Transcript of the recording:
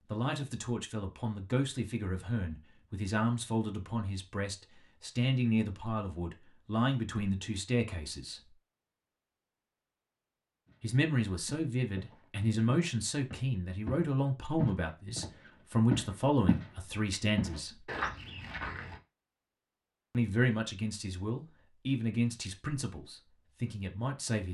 The light of the torch fell upon the ghostly figure of Herne, with his arms folded upon his breast, standing near the pile of wood, lying between the two staircases. His memories were so vivid and his emotions so keen that he wrote a long poem about this, from which the following are 3 stanzas. Very much against his will, even against his principles, thinking it might save his